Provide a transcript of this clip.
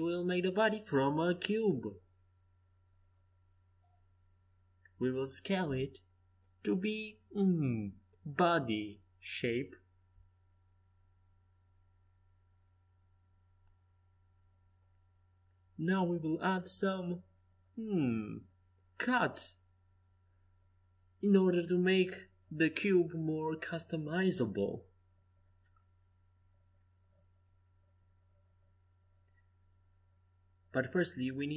We'll make the body from a cube. We will scale it to be body shape. Now we will add some cuts in order to make the cube more customizable. But firstly, we need